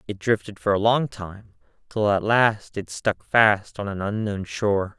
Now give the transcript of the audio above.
It drifted for a long time, till at last it stuck fast on an unknown shore.